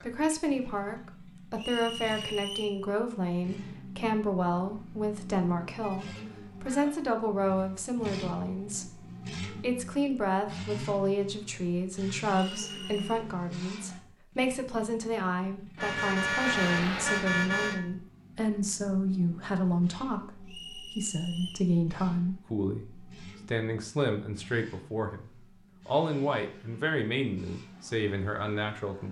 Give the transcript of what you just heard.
The Crespiny Park, a thoroughfare connecting Grove Lane, Camberwell with Denmark Hill, presents a double row of similar dwellings. Its clean breath with foliage of trees and shrubs in front gardens makes it pleasant to the eye that finds pleasure in suburban London. "And so you had a long talk," he said, to gain time. Coolly, standing slim and straight before him, all in white and very maidenly, save in her unnatural